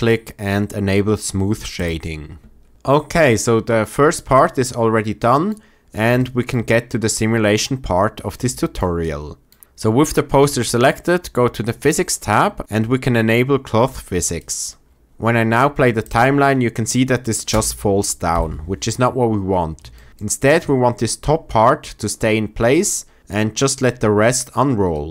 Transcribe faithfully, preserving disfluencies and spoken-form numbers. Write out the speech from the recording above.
click and enable smooth shading. Okay, so the first part is already done and we can get to the simulation part of this tutorial. So with the poster selected, go to the Physics tab and we can enable Cloth Physics. When I now play the timeline, you can see that this just falls down, which is not what we want. Instead, we want this top part to stay in place and just let the rest unroll.